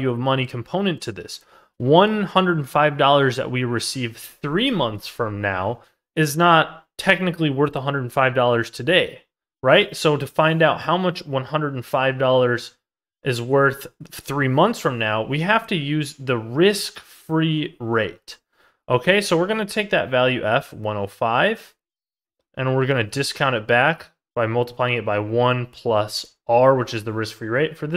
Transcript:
of money component to this. $105 that we receive 3 months from now is not technically worth $105 today, right? So to find out how much $105 is worth 3 months from now, we have to use the risk-free rate. Okay, so we're going to take that value F, 105, and we're going to discount it back by multiplying it by 1 plus R, which is the risk-free rate. For this